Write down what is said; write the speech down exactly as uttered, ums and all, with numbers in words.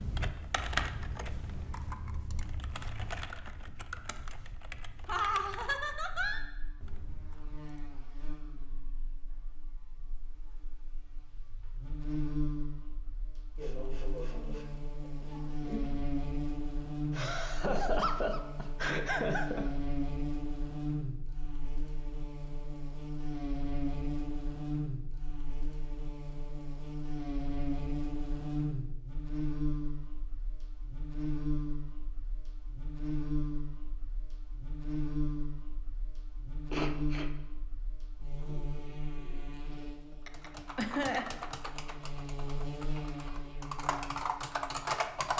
(no speech)